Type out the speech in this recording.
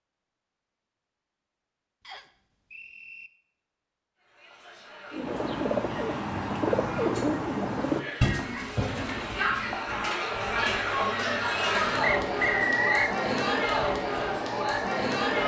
(no speech)